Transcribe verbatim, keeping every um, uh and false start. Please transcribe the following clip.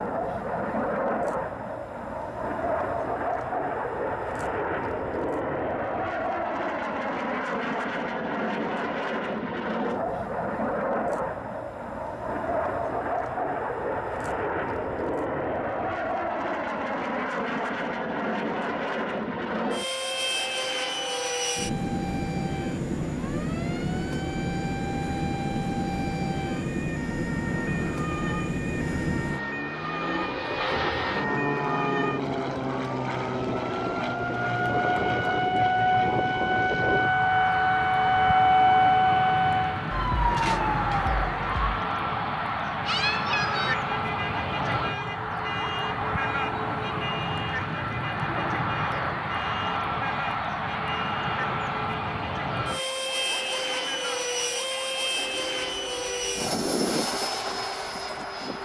(no speech)